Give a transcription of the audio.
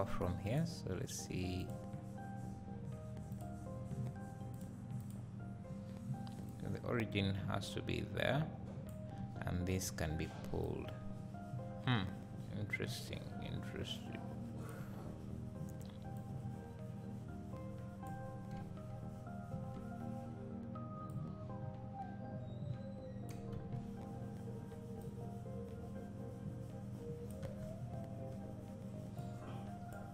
from here, so let's see. The origin has to be there, and this can be pulled. Interesting.